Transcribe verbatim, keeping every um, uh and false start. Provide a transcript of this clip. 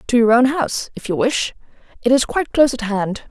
to your own house, if you wish. It is quite close at hand.